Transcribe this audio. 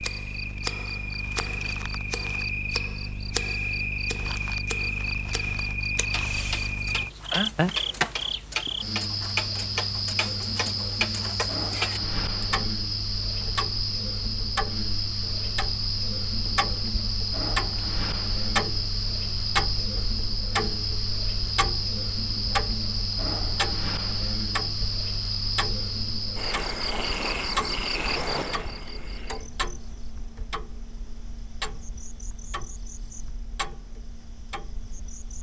(no speech)